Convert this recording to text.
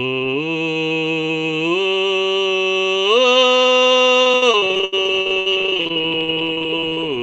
(no speech)